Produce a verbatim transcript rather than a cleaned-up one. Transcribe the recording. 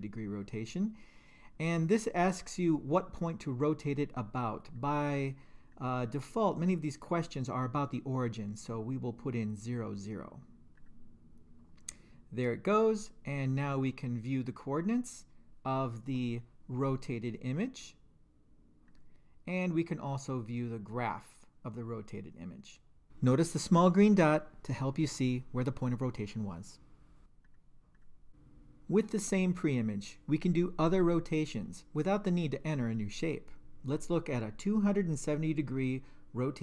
degree rotation. And this asks you what point to rotate it about. By uh, default, many of these questions are about the origin, so we will put in zero, zero. There it goes, and now we can view the coordinates of the rotated image, and we can also view the graph of the rotated image. Notice the small green dot to help you see where the point of rotation was. With the same pre-image, we can do other rotations without the need to enter a new shape. Let's look at a two hundred seventy degree rotation